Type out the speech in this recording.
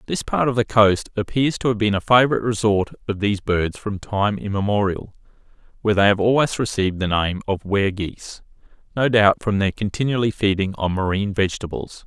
This part of the coast appears to have been a favourite resort of these birds from time immemorial, where they have always received the name of weregeese, no doubt from their continually feeding on marine vegetables.